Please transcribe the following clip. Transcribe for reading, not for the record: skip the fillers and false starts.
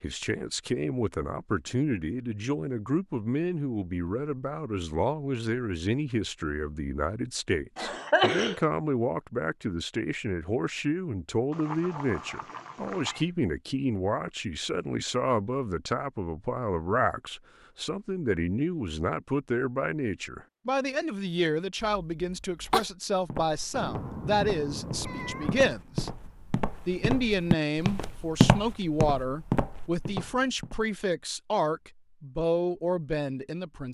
His chance came with an opportunity to join a group of men who will be read about as long as there is any history of the United States. He then calmly walked back to the station at Horseshoe and told of the adventure. Always keeping a keen watch, he suddenly saw above the top of a pile of rocks something that he knew was not put there by nature. By the end of the year, the child begins to express itself by sound. That is, speech begins. The Indian name for smoky water, with the French prefix arc, bow, or bend in the principal